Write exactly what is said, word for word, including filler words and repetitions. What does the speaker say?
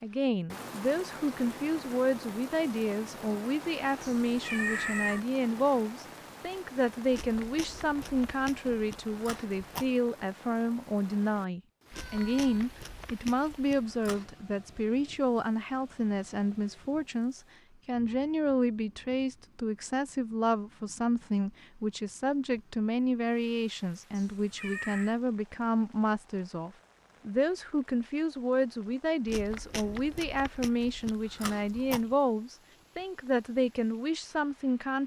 Again, those who confuse words with ideas or with the affirmation which an idea involves think that they can wish something contrary to what they feel, affirm, or deny. Again, it must be observed that spiritual unhealthiness and misfortunes can generally be traced to excessive love for something which is subject to many variations and which we can never become masters of. Those who confuse words with ideas or with the affirmation which an idea involves think that they can wish something contrary